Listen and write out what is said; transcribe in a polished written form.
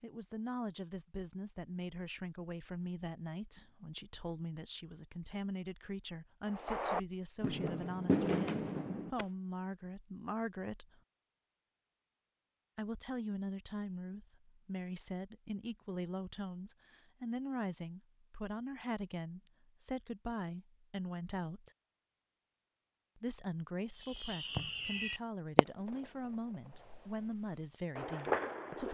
It was the knowledge of this business that made her shrink away from me that night, when she told me that she was a contaminated creature, unfit to be the associate of an honest man. Oh, Margaret, Margaret!" "I will tell you another time, Ruth," Mary said in equally low tones, and then rising, put on her hat again, said good-bye, and went out. This ungraceful practice can be tolerated only for a moment when the mud is very deep.